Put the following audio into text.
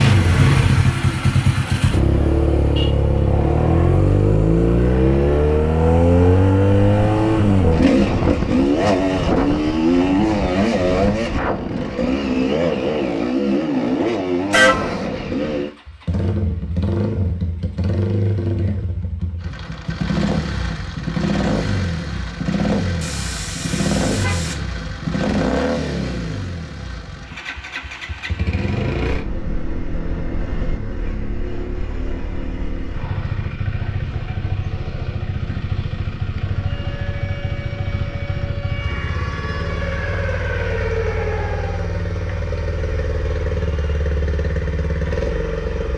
(no speech)